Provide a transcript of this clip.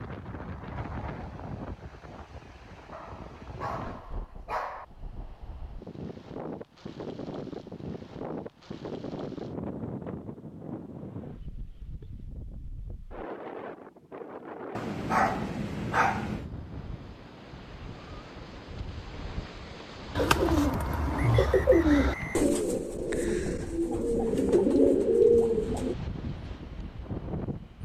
(no speech)